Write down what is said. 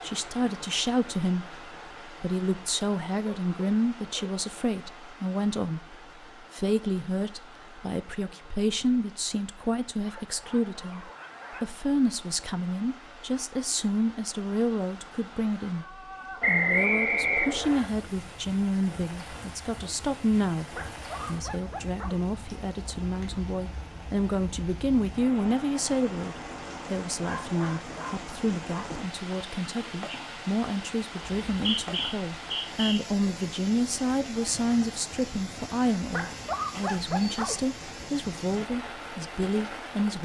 She started to shout to him, but he looked so haggard and grim that she was afraid and went on, vaguely hurt by a preoccupation that seemed quite to have excluded her. A furnace was coming in just as soon as the railroad could bring it in, and the railroad was pushing ahead with genuine vigor. "It's got to stop now." As Hale dragged him off, he added to the mountain boy, "And I'm going to begin with you whenever you say the word." Hale was laughing now. Up through the gap and toward Kentucky, more entries were driven into the coal, and on the Virginia side were signs of stripping for iron ore. He had his Winchester, his revolver, his billy, and his